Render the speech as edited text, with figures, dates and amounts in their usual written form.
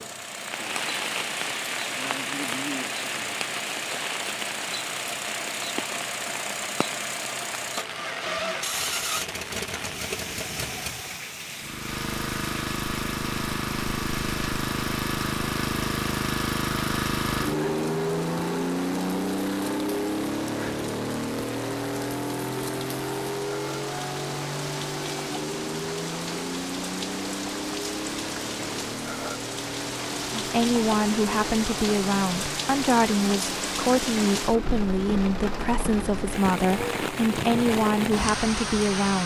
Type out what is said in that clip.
Anyone who happened to be around. Anjardin was courting me openly in the presence of his mother, and anyone who happened to be around.